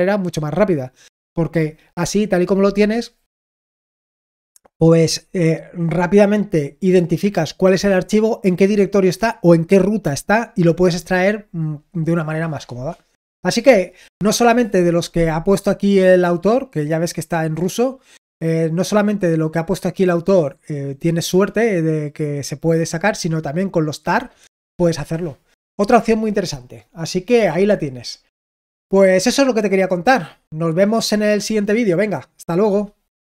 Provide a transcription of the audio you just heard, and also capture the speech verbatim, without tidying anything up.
manera mucho más rápida. Porque así, tal y como lo tienes, pues eh, rápidamente identificas cuál es el archivo, en qué directorio está o en qué ruta está y lo puedes extraer mm, de una manera más cómoda. Así que no solamente de los que ha puesto aquí el autor, que ya ves que está en ruso, eh, no solamente de lo que ha puesto aquí el autor eh, tienes suerte de que se puede sacar, sino también con los tar puedes hacerlo. Otra opción muy interesante, así que ahí la tienes. Pues eso es lo que te quería contar. Nos vemos en el siguiente vídeo. Venga, hasta luego.